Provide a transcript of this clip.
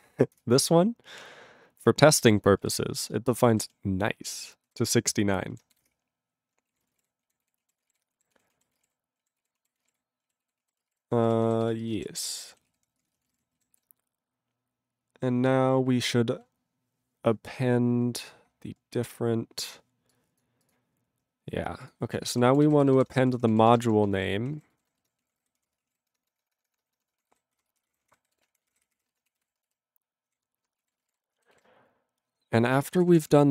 This one, for testing purposes, it defines nice to 69. Yes. And now we should append the different... Yeah, okay, so now we want to append the module name. And after we've done